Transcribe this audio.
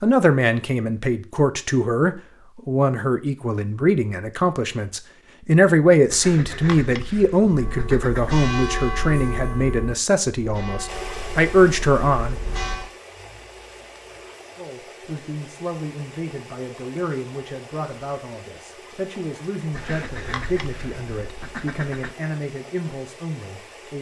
Another man came and paid court to her, one her equal in breeding and accomplishments. In every way it seemed to me that he only could give her the home which her training had made a necessity almost. I urged her on. Was being slowly invaded by a delirium which had brought about all this, that she was losing judgment and dignity under it, becoming an animated impulse only,